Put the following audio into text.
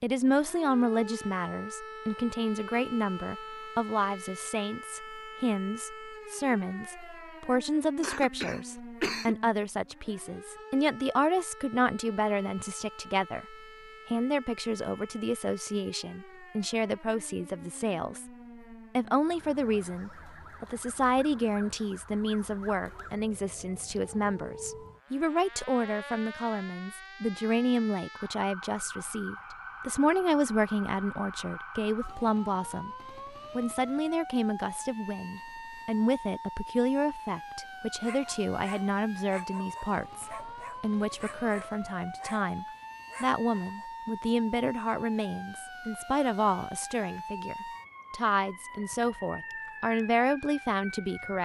It is mostly on religious matters and contains a great number of lives of saints, hymns, sermons, portions of the scriptures, and other such pieces. And yet the artists could not do better than to stick together, hand their pictures over to the association, and share the proceeds of the sales, if only for the reason that the society guarantees the means of work and existence to its members. You were right to order from the Colormans the geranium lake which I have just received. This morning I was working at an orchard gay with plum blossom, when suddenly there came a gust of wind, and with it a peculiar effect which hitherto I had not observed in these parts, and which recurred from time to time. That woman, with the embittered heart, remains, in spite of all, a stirring figure. Tides, and so forth, are invariably found to be correct.